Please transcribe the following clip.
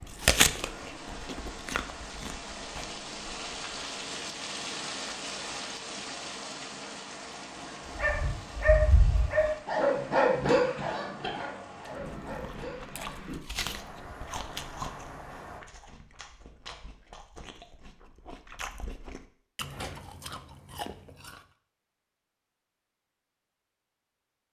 (no speech)